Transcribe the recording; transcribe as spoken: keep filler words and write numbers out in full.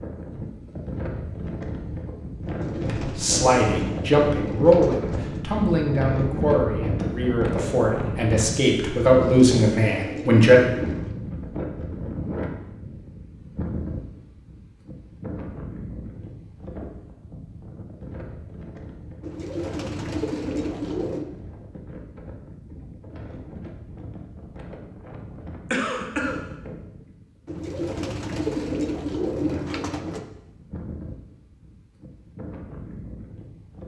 Sliding, jumping, rolling, tumbling down the quarry at the rear of the fort, and escaped without losing a man when Jet...